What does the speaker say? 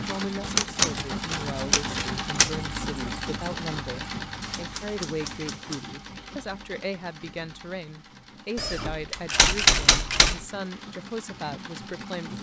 Volumetric sources miraculously can burn cities without number and carried away great booty. After Ahab began to reign, Asa died at Jerusalem, and his son Jehoshaphat was proclaimed